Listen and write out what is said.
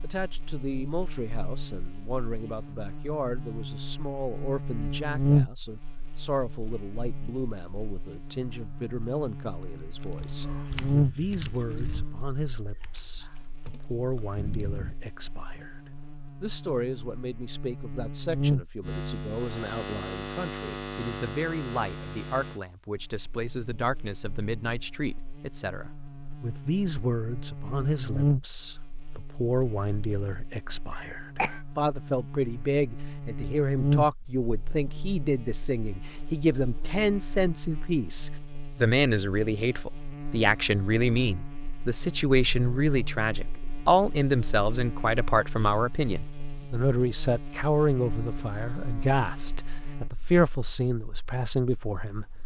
Attached to the Moultrie house and wandering about the backyard, there was a small orphan jackass, a sorrowful little light blue mammal with a tinge of bitter melancholy in his voice. With these words upon his lips, the poor wine dealer expired. This story is what made me speak of that section a few minutes ago as an outlying country. It is the very light of the arc lamp which displaces the darkness of the midnight street, etc. With these words upon his lips, the poor wine dealer expired. Father felt pretty big, and to hear him talk, you would think he did the singing. He gave them 10 cents apiece. The man is really hateful, the action really mean, the situation really tragic, all in themselves and quite apart from our opinion. The notary sat cowering over the fire, aghast at the fearful scene that was passing before him.